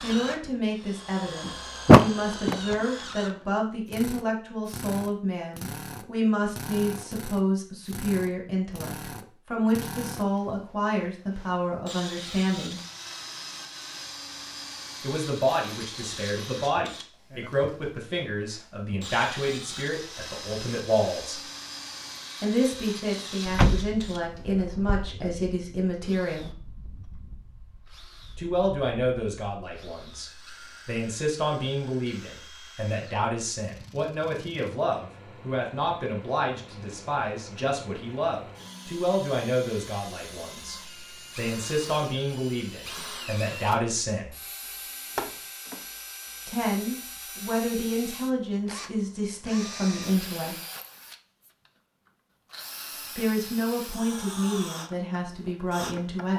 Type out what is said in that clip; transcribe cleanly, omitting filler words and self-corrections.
In order to make this evident, we must observe that above the intellectual soul of man, we must needs suppose a superior intellect, from which the soul acquires the power of understanding. It was the body which despaired of the body. It groped with the fingers of the infatuated spirit at the ultimate walls. And this befits the active intellect inasmuch as it is immaterial. Too well do I know those godlike ones. They insist on being believed in, and that doubt is sin. What knoweth he of love, who hath not been obliged to despise just what he loved? Too well do I know those godlike ones. They insist on being believed in, and that doubt is sin. 10. Whether the intelligence is distinct from the intellect. There is no appointed medium that has to be brought into act.